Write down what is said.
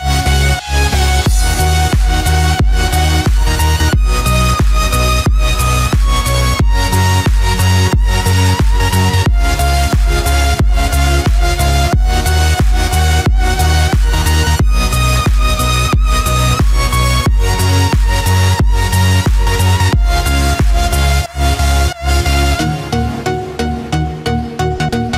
(no speech)